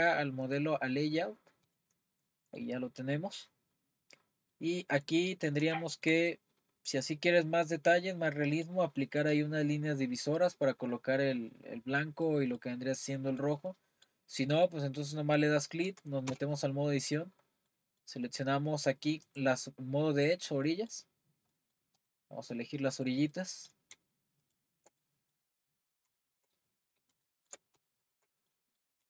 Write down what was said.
al modelo a layout. Ahí ya lo tenemos. Y aquí tendríamos que, si así quieres más detalles, más realismo, aplicar ahí unas líneas divisoras para colocar el blanco y lo que vendría siendo el rojo. Si no, pues entonces nomás le das clic, nos metemos al modo edición. Seleccionamos aquí las modo de edge, orillas. Vamos a elegir las orillitas.